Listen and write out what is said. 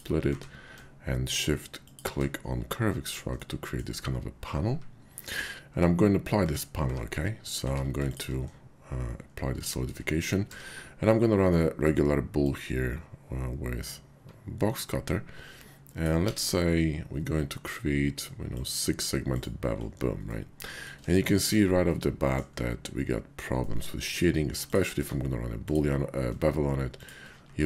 split it and shift click on curve extract to create this kind of a panel. And I'm going to apply this panel, okay? So I'm going to apply the solidification, and I'm going to run a regular bool here with box cutter. And let's say we're going to create, 6 segmented bevel, boom, right? And you can see right off the bat that we got problems with shading, especially if I'm going to run a bevel on it.